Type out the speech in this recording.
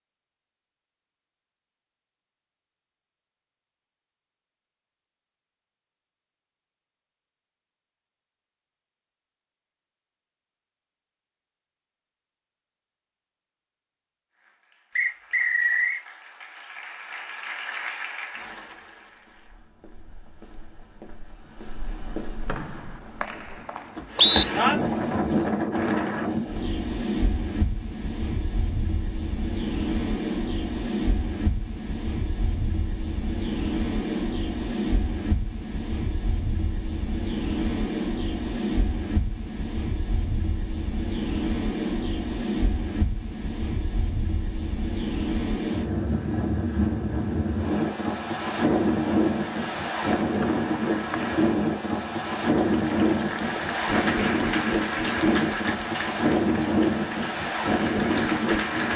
(no speech)